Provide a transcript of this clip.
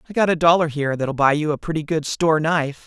I got $1 here that'll buy you a pretty good store knife.